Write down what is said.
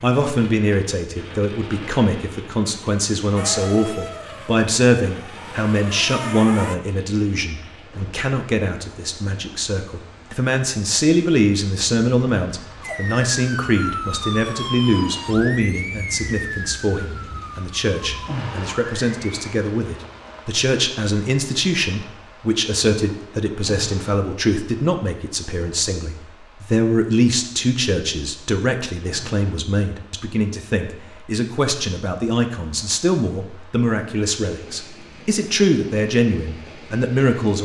I've often been irritated, though it would be comic if the consequences were not so awful, by observing how men shut one another in a delusion and cannot get out of this magic circle. If a man sincerely believes in the Sermon on the Mount, the Nicene Creed must inevitably lose all meaning and significance for him, and the Church and its representatives together with it. The Church as an institution, which asserted that it possessed infallible truth, did not make its appearance singly. There were at least 2 churches directly this claim was made. Beginning to think is a question about the icons and still more the miraculous relics. Is it true that they are genuine and that miracles